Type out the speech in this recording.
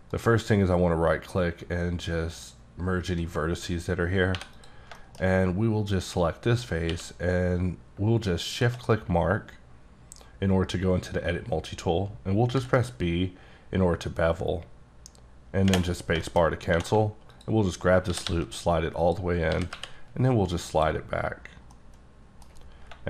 The first thing is I want to right click and just merge any vertices that are here. And we will just select this face and we'll just shift click mark in order to go into the edit multi-tool. And we'll just press B in order to bevel. And then just space bar to cancel. And we'll just grab this loop, slide it all the way in, and then we'll just slide it back.